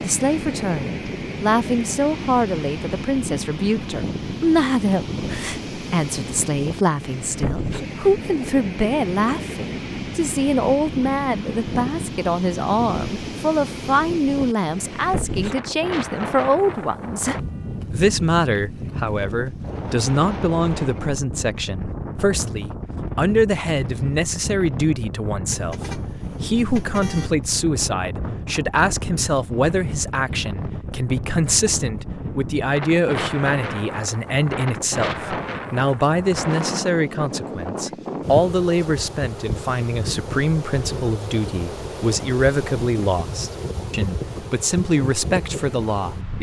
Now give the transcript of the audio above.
The slave returned, laughing so heartily that the princess rebuked her. "Madam," answered the slave, laughing still, "who can forbear laughing to see an old man with a basket on his arm, full of fine new lamps, asking to change them for old ones?" This matter, however, does not belong to the present section. Firstly, under the head of necessary duty to oneself, he who contemplates suicide should ask himself whether his action can be consistent with the idea of humanity as an end in itself. Now, by this necessary consequence, all the labor spent in finding a supreme principle of duty was irrevocably lost, but simply respect for the law